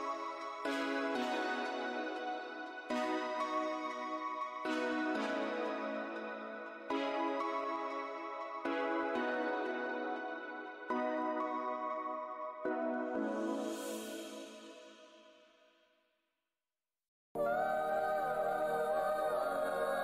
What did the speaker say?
(no speech)